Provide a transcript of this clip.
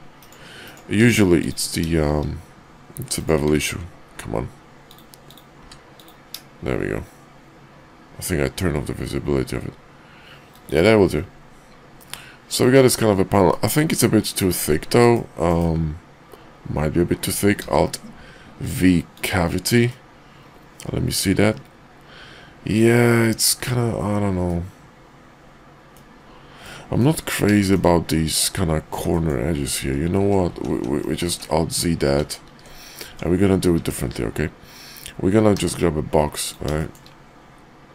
Usually it's a bevel issue. Come on. There we go. I think I turned off the visibility of it. Yeah, that will do. So we got this kind of a panel. I think it's a bit too thick though. Might be a bit too thick. Alt V cavity. Let me see that. Yeah, it's kind of, I don't know. I'm not crazy about these kind of corner edges here. You know what? We just Alt Z that. And we're gonna do it differently, okay? We're gonna just grab a box, right?